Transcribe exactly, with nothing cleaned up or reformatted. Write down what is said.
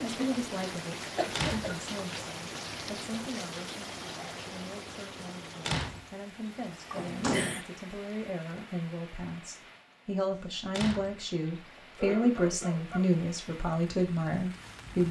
I really dislike it. Something so insane. But something I wish I could actually work for long, and I'm convinced that it's a temporary error and will pass. He held up a shining black shoe, fairly bristling with newness for Polly to admire.